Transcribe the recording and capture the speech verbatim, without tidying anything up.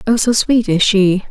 Oh, so sweet is she.